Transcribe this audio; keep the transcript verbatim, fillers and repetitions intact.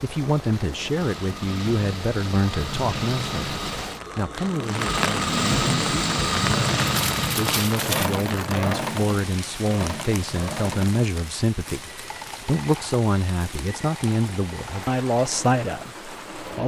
If you want them to share it with you, you had better learn to talk nicely. Now come over here. Jason looked at the older man's florid and swollen face and felt a measure of sympathy. Don't look so unhappy. It's not the end of the world. I lost sight of.